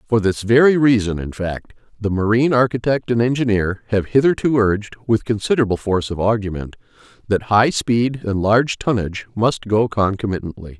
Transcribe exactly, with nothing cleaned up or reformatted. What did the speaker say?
For this very reason, in fact, the marine architect and engineer have hitherto urged, with considerable force of argument, that high speed and large tonnage must go concomitantly.